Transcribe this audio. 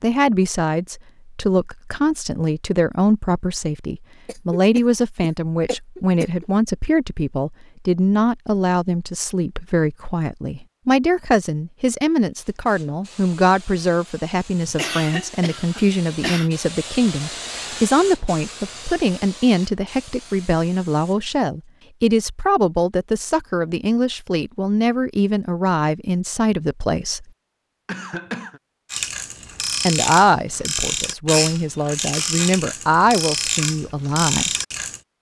They had, besides, to look constantly to their own proper safety. Milady was a phantom which, when it had once appeared to people, did not allow them to sleep very quietly. My dear cousin, His Eminence the Cardinal, whom God preserve for the happiness of France and the confusion of the enemies of the kingdom, is on the point of putting an end to the hectic rebellion of La Rochelle. It is probable that the succor of the English fleet will never even arrive in sight of the place. And I, said Porthos, rolling his large eyes, remember, I will skin you alive.